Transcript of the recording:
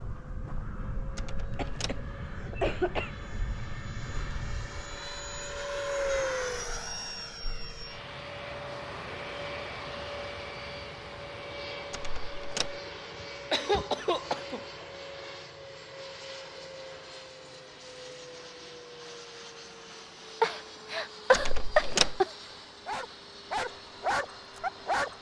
(no speech)